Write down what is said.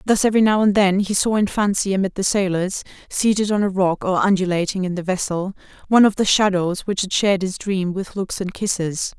Thus every now and then he saw in fancy amid the sailors, seated on a rock or undulating in the vessel, one of the shadows which had shared his dream with looks and kisses.